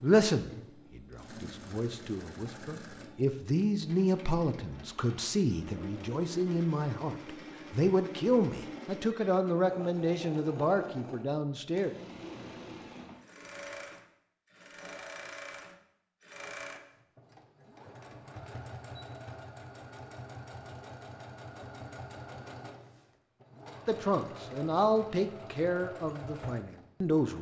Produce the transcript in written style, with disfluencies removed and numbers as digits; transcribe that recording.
Listen, he dropped his voice to a whisper. If these Neapolitans could see the rejoicing in my heart, they would kill me. I took it on the recommendation of the barkeeper downstairs. The trunks, and I'll take care of the finance. Those